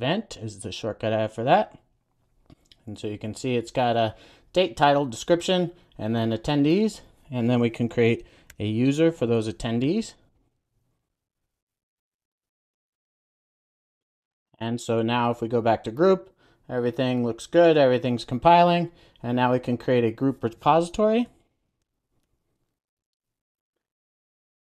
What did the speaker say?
Vent is the shortcut I have for that. And so you can see it's got a date, title, description, and then attendees. And then we can create a user for those attendees. And so now if we go back to group, everything looks good, everything's compiling, and now we can create a group repository.